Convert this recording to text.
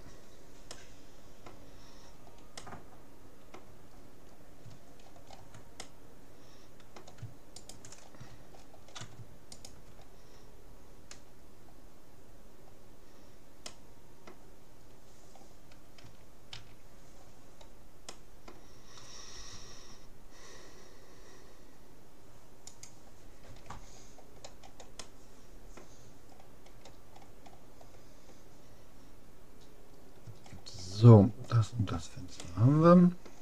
So, das und das Fenster haben wir.